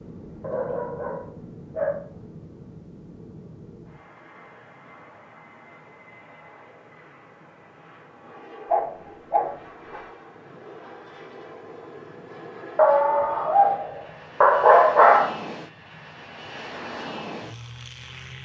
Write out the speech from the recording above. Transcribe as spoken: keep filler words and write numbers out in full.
(no speech)